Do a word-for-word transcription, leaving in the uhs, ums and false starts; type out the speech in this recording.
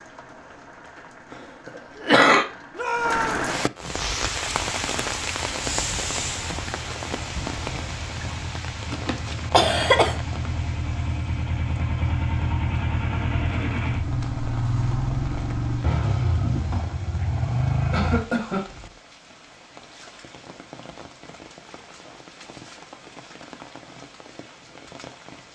(no speech)